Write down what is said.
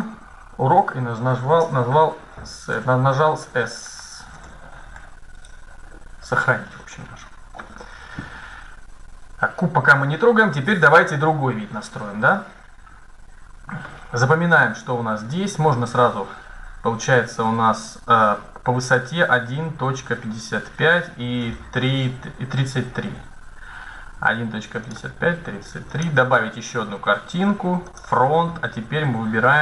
урок и нажал S. Сохранить, в общем, нажал. Так, куб пока мы не трогаем. Теперь давайте другой вид настроим, да? Запоминаем, что у нас здесь. Можно сразу, получается, у нас по высоте 1.55 и 33. 1.55, 33. Добавить еще одну картинку, фронт. А теперь мы выбираем